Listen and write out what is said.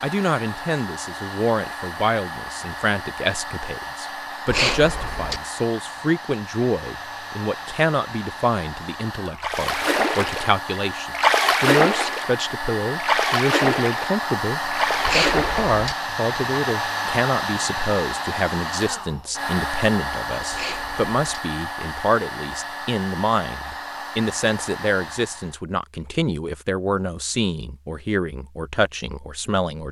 I do not intend this as a warrant for wildness and frantic escapades, but to justify the soul's frequent joy in what cannot be defined to the intellect part or to calculation. The nurse fetched a pillow, and when she was made comfortable, Dr. Carr halted a little. Cannot be supposed to have an existence independent of us, but must be, in part at least, in the mind, in the sense that their existence would not continue if there were no seeing, or hearing, or touching, or smelling, or